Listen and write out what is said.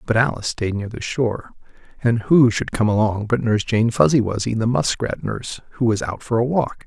But Alice stayed near the shore. And who should come along but Nurse Jane Fuzzy Wuzzy, the muskrat nurse, who was out for a walk.